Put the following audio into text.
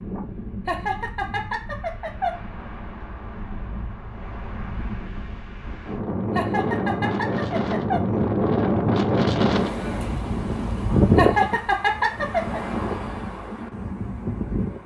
(no speech)